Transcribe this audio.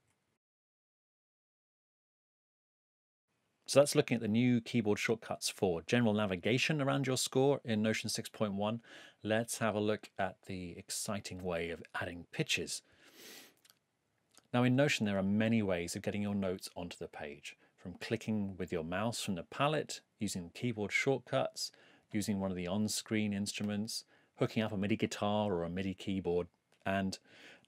So that's looking at the new keyboard shortcuts for general navigation around your score in Notion 6.1. Let's have a look at the exciting way of adding pitches. Now in Notion there are many ways of getting your notes onto the page, from clicking with your mouse from the palette, using keyboard shortcuts, using one of the on-screen instruments, hooking up a MIDI guitar or a MIDI keyboard, and